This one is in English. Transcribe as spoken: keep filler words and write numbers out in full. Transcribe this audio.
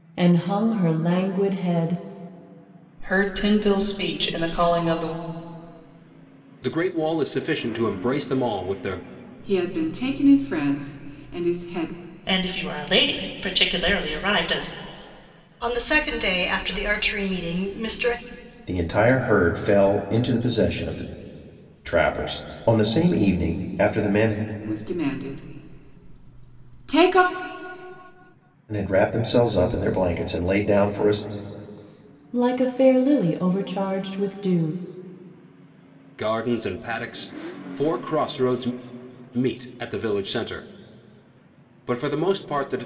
and hung her languid head. Heard Tinville's speech in the calling of the... The Great Wall is sufficient to embrace them all with their... He had been taken in France, and his head... And if you are a lady, particularly arrived as... On the second day after the archery meeting, Mister The entire herd fell into the possession of the trappers. On the same evening, after the men was demanded, take up, and had wrapped themselves up in their blankets and laid down for us, like a fair lily overcharged with dew. Gardens and paddocks, four crossroads meet at the village center. But for the most part, the